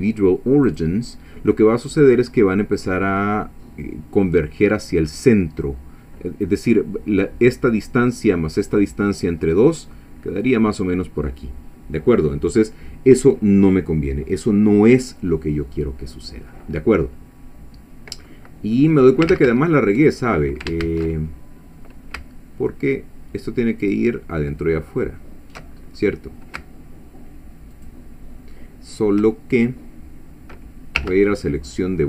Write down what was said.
Draw Origins, lo que va a suceder es que van a empezar a converger hacia el centro. Es decir, esta distancia más esta distancia entre 2 quedaría más o menos por aquí. ¿De acuerdo? Entonces, eso no me conviene. Eso no es lo que yo quiero que suceda. ¿De acuerdo? Y me doy cuenta que además la regué, ¿sabe? Porque esto tiene que ir adentro y afuera. ¿Cierto? Solo que voy a ir a selección de